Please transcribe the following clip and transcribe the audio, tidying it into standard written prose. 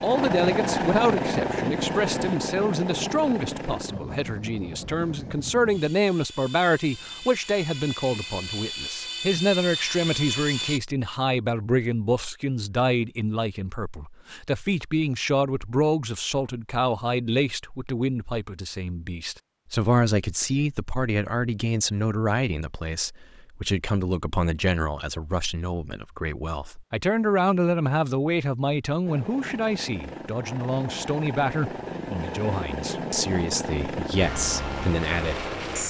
All the delegates, without exception, expressed themselves in the strongest possible heterogeneous terms concerning the nameless barbarity which they had been called upon to witness. His nether extremities were encased in high Balbriggan buskins dyed in lichen purple, the feet being shod with brogues of salted cowhide laced with the windpipe of the same beast. So far as I could see, the party had already gained some notoriety in the place, which had come to look upon the general as a Russian nobleman of great wealth. I turned around to let him have the weight of my tongue when who should I see, dodging along Stony Batter? Only Joe Hines. Seriously, yes. And then added,